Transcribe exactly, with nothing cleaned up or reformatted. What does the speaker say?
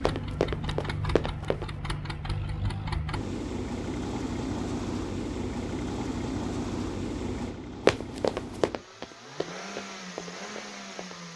(no speech)